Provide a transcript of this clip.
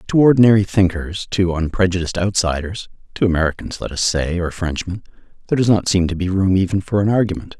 To ordinary thinkers, to unprejudiced outsiders, to Americans, let us say, or Frenchmen, there does not seem to be room even for an argument.